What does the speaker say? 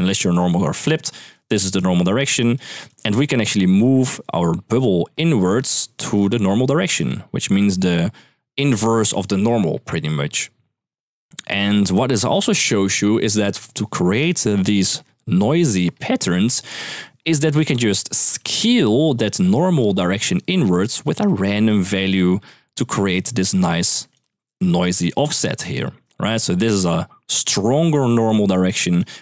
unless your normal are flipped. This is the normal direction, and we can actually move our bubble inwards to the normal direction, which means the inverse of the normal pretty much. And what this also shows you is that to create these noisy patterns is that we can just scale that normal direction inwards with a random value to create this nice noisy offset here, right? So this is a stronger normal direction